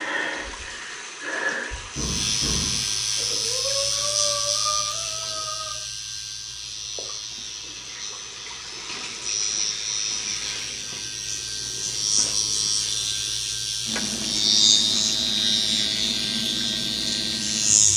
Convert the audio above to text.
(no speech)